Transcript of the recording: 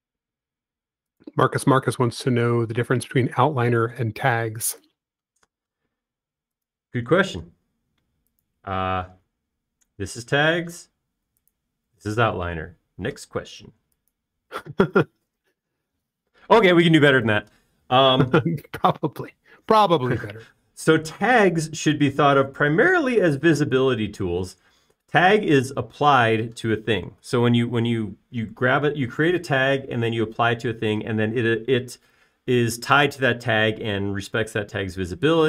Marcus wants to know the difference between outliner and tags. Good question. This is tags. This is outliner. Next question. Okay, we can do better than that. Probably better. So tags should be thought of primarily as visibility tools. Tag is applied to a thing. So when you grab it, you create a tag and then you apply it to a thing, and then it is tied to that tag and respects that tag's visibility.